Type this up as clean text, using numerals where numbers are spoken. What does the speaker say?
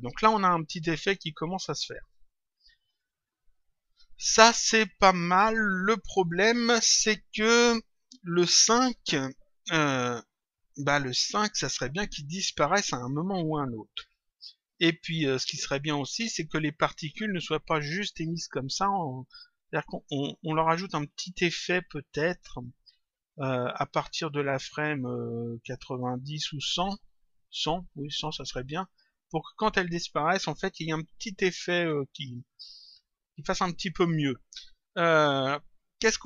Donc là, on a un petit effet qui commence à se faire. Ça, c'est pas mal. Le problème, c'est que le 5, le 5, ça serait bien qu'il disparaisse à un moment ou à un autre. Et puis, ce qui serait bien aussi, c'est que les particules ne soient pas juste émises comme ça. C'est-à-dire qu'on leur ajoute un petit effet, peut-être, à partir de la frame 90 ou 100. 100, oui, 100, ça serait bien. Pour que quand elles disparaissent, en fait, il y ait un petit effet qui fasse un petit peu mieux. Qu'est-ce